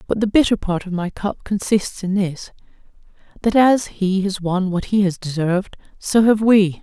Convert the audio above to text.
But the bitter part of my cup consists in this, that as he has won what he has deserved, so have we.